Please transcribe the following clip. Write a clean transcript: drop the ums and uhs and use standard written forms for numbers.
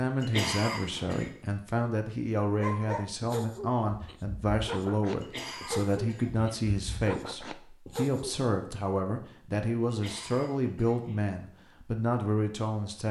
examined his adversary and found that he already had his helmet on and visor lowered, so that he could not see his face. He observed, however, that he was a sturdily built man, but not very tall in stature.